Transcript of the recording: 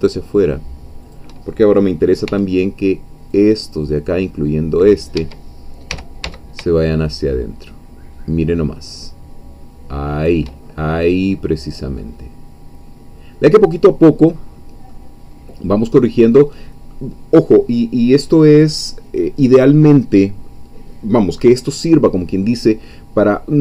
hacia afuera, porque ahora me interesa también que estos de acá, incluyendo este, se vayan hacia adentro. Miren nomás, ahí precisamente. Vean que poquito a poco vamos corrigiendo. Ojo, y esto es idealmente, vamos, que esto sirva como quien dice para